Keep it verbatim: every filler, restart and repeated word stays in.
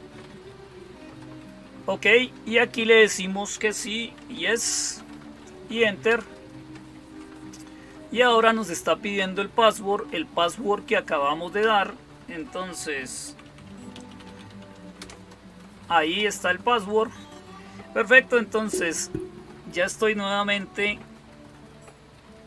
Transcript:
Ok, y aquí le decimos que sí, yes, y enter. Y ahora nos está pidiendo el password, el password que acabamos de dar. Entonces, ahí está el password. Perfecto, entonces ya estoy nuevamente